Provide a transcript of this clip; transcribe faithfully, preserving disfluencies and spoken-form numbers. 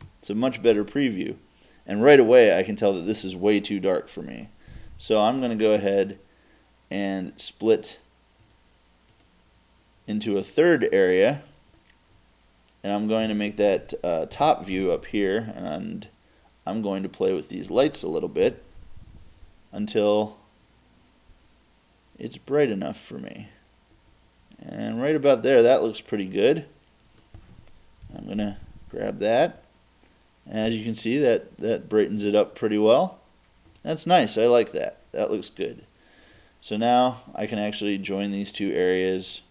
It's a much better preview. And right away I can tell that this is way too dark for me. So I'm going to go ahead and split into a third area, and I'm going to make that uh, top view up here, and I'm going to play with these lights a little bit until it's bright enough for me. And right about there, that looks pretty good. I'm going to grab that. As you can see, that, that brightens it up pretty well. That's nice. I like that. That looks good. So now I can actually join these two areas